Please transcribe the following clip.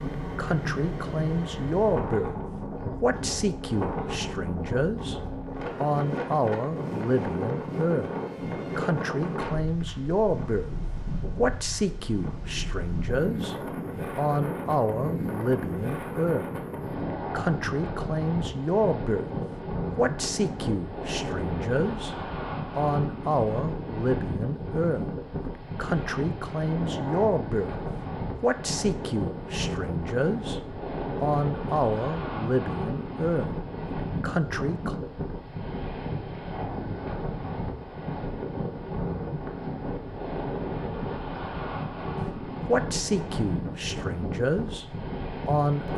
country claims your birth. What seek you, strangers, on our Libyan earth? Country claims your birth. What seek you, strangers, on our Libyan earth? Country claims your birth. What seek you, strangers, on our Libyan earth? Country claims your birth. What seek you, strangers, on our Libyan earth? Country What seek you, strangers, on